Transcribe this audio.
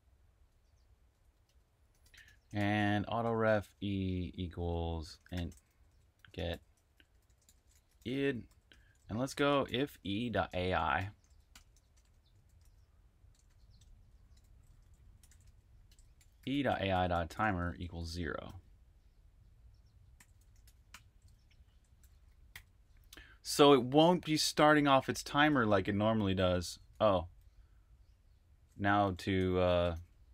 And autoref e equals int get id. And let's go if e.ai. e.ai.timer equals 0. So it won't be starting off its timer like it normally does. Oh. Now to